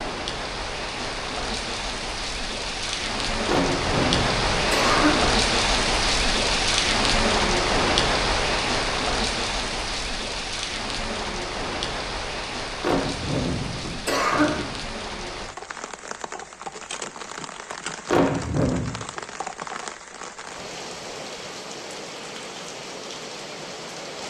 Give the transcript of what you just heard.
(no speech)